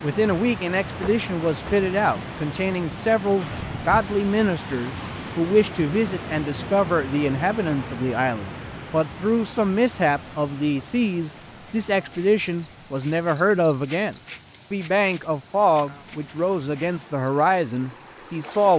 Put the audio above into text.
Within a week, an expedition was fitted out, containing several godly ministers who wished to visit and discover the inhabitants of the island. But through some mishap of the seas, this expedition was never heard of again. The bank of fog which rose against the horizon he saw